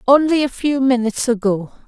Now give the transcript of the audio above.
Only a few minutes ago.